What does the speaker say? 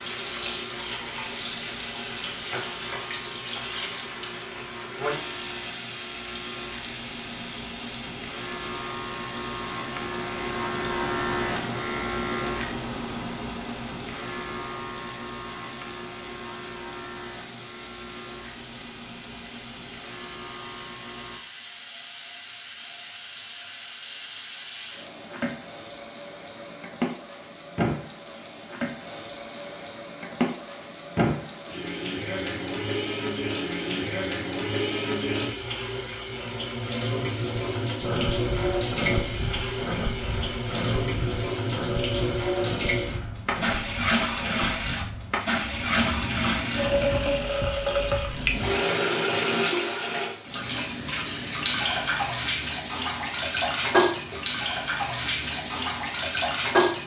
(no speech)